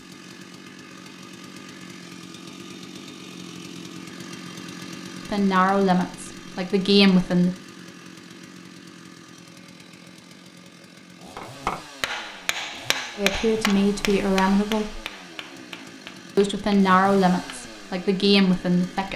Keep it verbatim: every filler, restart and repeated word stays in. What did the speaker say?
The narrow limits, like the game within the they appear to me to be irremediable. Within narrow limits, like the game within the thicket.